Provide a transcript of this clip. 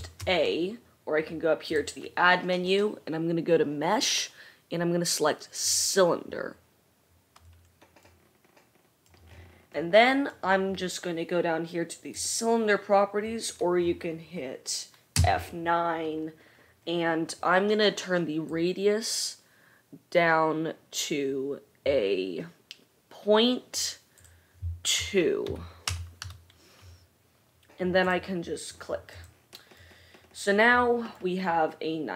A, or I can go up here to the Add menu, and I'm going to go to Mesh, and I'm going to select Cylinder. And then I'm just going to go down here to the cylinder properties, or you can hit F9, and I'm going to turn the radius down to a 0.2. And then I can just click. So now we have a nice